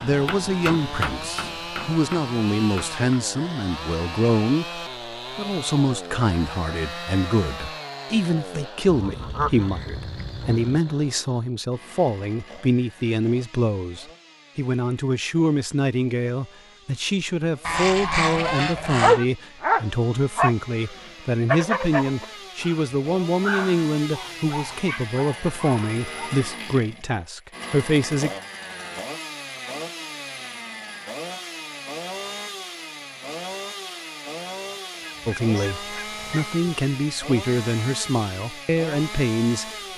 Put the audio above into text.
There was a young prince who was not only most handsome and well-grown, but also most kind-hearted and good. "Even if they kill me," he muttered, and he mentally saw himself falling beneath the enemy's blows. He went on to assure Miss Nightingale that she should have full power and authority, and told her frankly that in his opinion she was the one woman in England who was capable of performing this great task. Her face is exultingly. Nothing can be sweeter than her smile. Care and pains